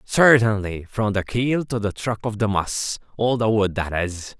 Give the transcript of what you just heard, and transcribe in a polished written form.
Certainly, from the keel to the truck of the mass, all the wood that is.